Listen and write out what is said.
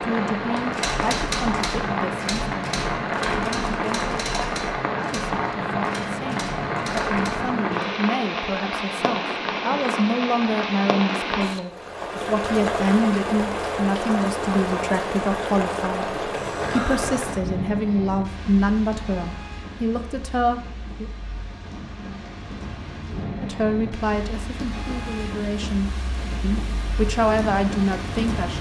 to depend large quantity of the things but in family, nay, perhaps herself, I was no longer at my own disposal. If what he had done and written, nothing was to be retracted or qualified. He persisted in having loved none but her. He looked at her, replied as if in full deliberation, which however I do not think I should